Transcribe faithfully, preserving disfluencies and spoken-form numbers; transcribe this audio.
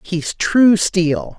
He's true steel.